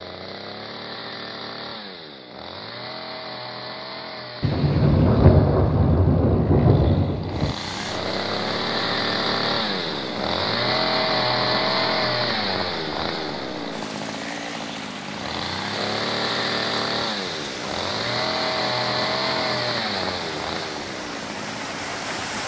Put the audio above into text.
(no speech)